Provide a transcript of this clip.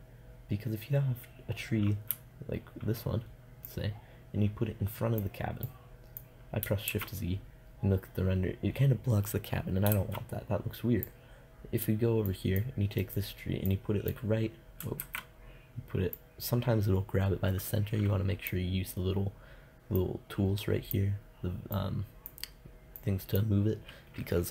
Because if you have a tree like this one, say, and you put it in front of the cabin, I press Shift Z and look at the render, it kind of blocks the cabin, and I don't want that. That looks weird. If we go over here and you take this tree and you put it like right, sometimes it'll grab it by the center. You want to make sure you use the little tools right here, the things to move it, because